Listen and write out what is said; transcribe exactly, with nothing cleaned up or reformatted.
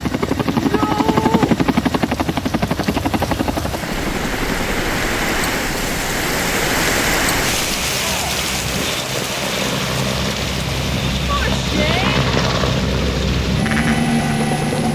(no speech)